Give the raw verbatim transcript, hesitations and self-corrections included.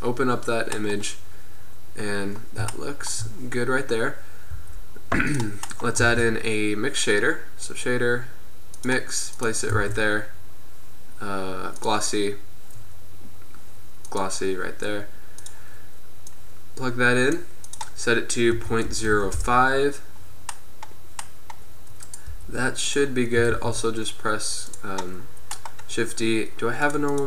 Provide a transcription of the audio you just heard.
open up that image, and that looks good right there. Let's add in a mix shader. So shader, mix, place it right there. Uh, glossy, glossy right there. Plug that in. Set it to zero point zero five. That should be good. Also, just press um, Shift D. Do I have a normal